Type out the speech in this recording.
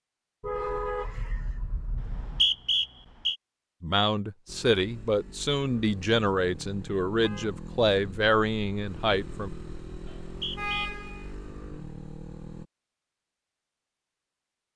Mound City, but soon degenerates into a ridge of clay varying in height from